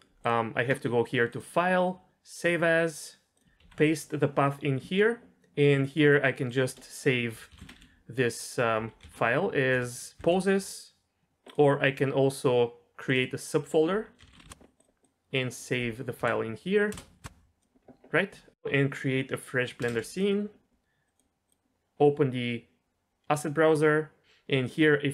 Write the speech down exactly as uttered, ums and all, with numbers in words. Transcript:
um, I have to go here to File, Save As, paste the path in here, and here I can just save this um, file as poses, or I can also create a subfolder and save the file in here, right? And create a fresh Blender scene, open the asset browser, and here if